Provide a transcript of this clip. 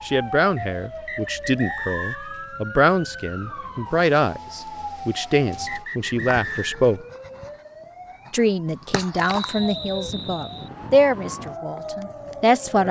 She had brown hair, which didn't curl, a brown skin, and bright eyes, which danced when she laughed or spoke. Dream that came down from the hills above. There, Mr. Walton. That's what